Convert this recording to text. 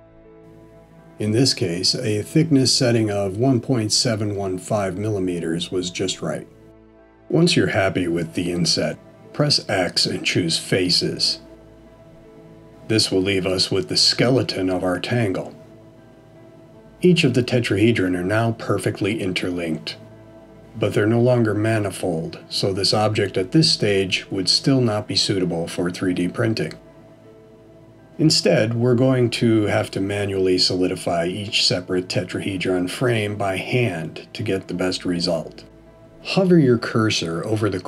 In this case, a thickness setting of 1.715 millimeters was just right. Once you're happy with the inset, press X and choose Faces. This will leave us with the skeleton of our tangle. Each of the tetrahedron are now perfectly interlinked, but they're no longer manifold, so this object at this stage would still not be suitable for 3D printing. Instead, we're going to have to manually solidify each separate tetrahedron frame by hand to get the best result. Hover your cursor over the